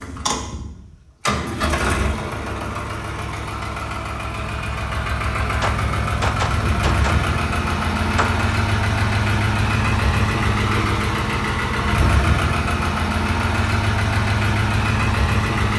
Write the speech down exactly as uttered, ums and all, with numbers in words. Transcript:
(no speech)